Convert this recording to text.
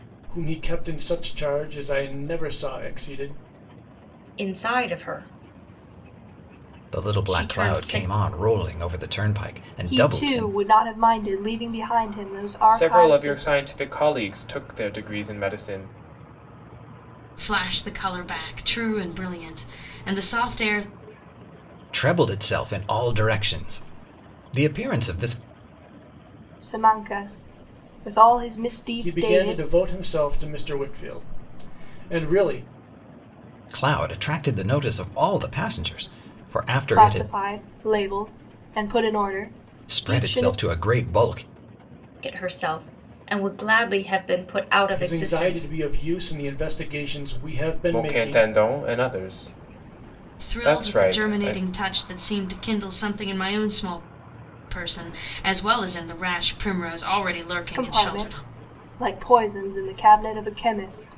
whom he kept in such charge as I never saw exceeded. Inside of her. The little black cloud came on, rolling over the turnpike, and doubled him. He, too, would not have minded leaving behind him those archives. Several of your scientific colleagues took their degrees in medicine. Flashed the color back, true and brilliant, and the soft air trebled itself in all directions. The appearance of this Simancas, with all his misdeeds, he began to devote himself to Mr. Wickfield, and really cloud attracted the notice of all the passengers. For after classified, labeled, and put in order, spread itself to a great bulk, it herself, and would gladly have been put out of existence. His anxiety to be of use in the investigations we have been making. Tendon and others. Thrilled with the germinating touch that seemed to kindle something in my own small person, as well as in the rash primrose already lurking and sheltered. Like poisons in the cabinet of a chemist.